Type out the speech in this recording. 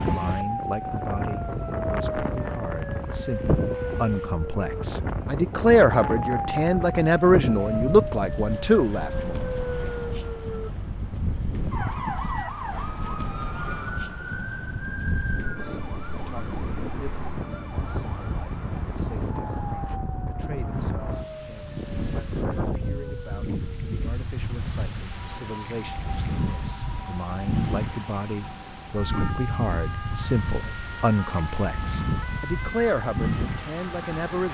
Mind, like the body, grows quickly hard, simple, uncomplex. I declare, Hubbard, you're tanned like an aboriginal, and you look like one too, laughed Moore. Talking of living a simple life for the sake of decoration, betray themselves in panic by forever peering about into the artificial excitements of civilization which they miss. The mind, like the body, grows quickly hard, simple, uncomplex. I declare, Hubbard, you're tanned like an aboriginal.